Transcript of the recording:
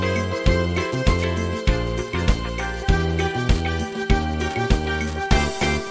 (no speech)